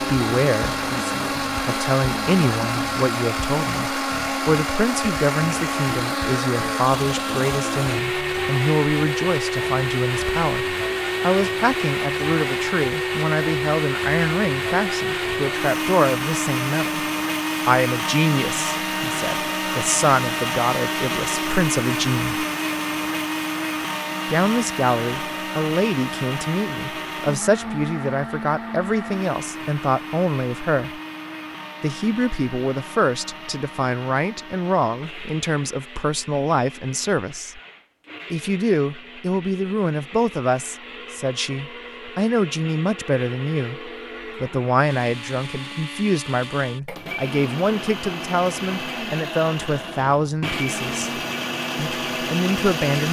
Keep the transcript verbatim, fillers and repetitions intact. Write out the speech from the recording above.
Beware, he said, of telling anyone what you have told me, for the prince who governs the kingdom is your father's greatest enemy, and he will be rejoiced to find you in his power. I was hacking at the root of a tree when I beheld an iron ring fastened to a trapdoor of the same metal. I am a genius, he said, the son of the daughter of Iblis, prince of the genii. Down this gallery, a lady came to meet me, of such beauty that I forgot everything else and thought only of her. The Hebrew people were the first to define right and wrong in terms of personal life and service. If you do, it will be the ruin of both of us, said she. I know genii much better than you. But the wine I had drunk had confused my brain. I gave one kick to the talisman, and it fell into a thousand pieces, and into abandoned